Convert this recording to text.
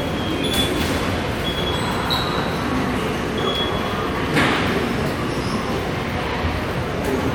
(no speech)